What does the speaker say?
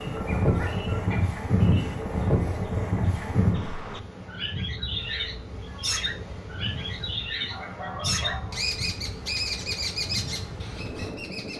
(no speech)